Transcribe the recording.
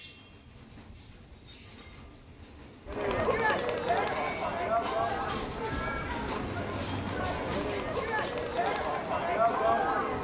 (no speech)